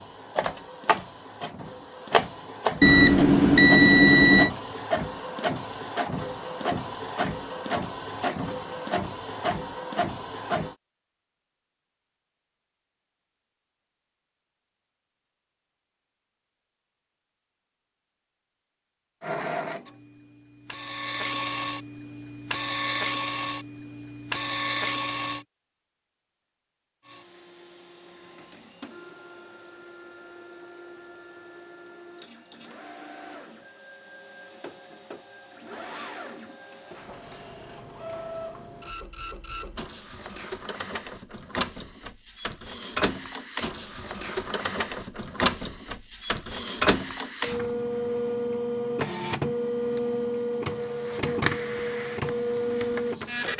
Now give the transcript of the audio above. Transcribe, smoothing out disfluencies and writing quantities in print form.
(no speech)